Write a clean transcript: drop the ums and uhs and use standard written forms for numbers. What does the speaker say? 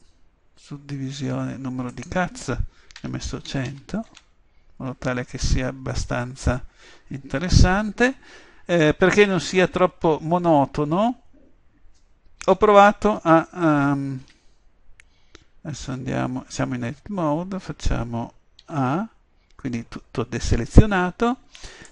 suddivisione numero di cats, ne ho messo 100, in modo tale che sia abbastanza interessante. Perché non sia troppo monotono, ho provato a adesso siamo in edit mode, facciamo A, quindi tutto deselezionato.